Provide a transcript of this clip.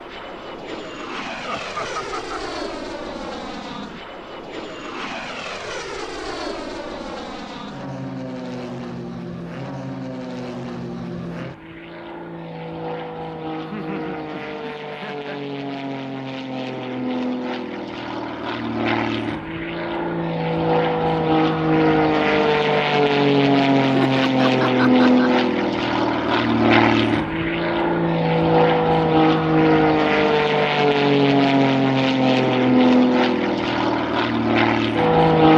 (no speech)